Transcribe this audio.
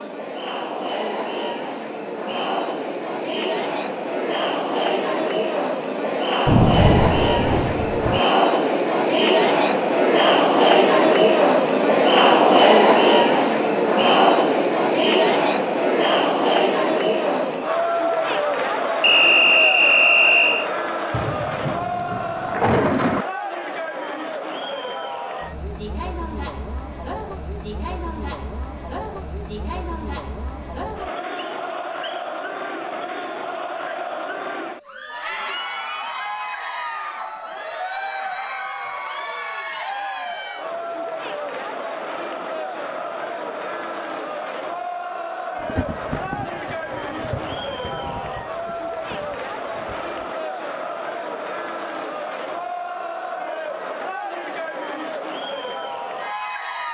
(no speech)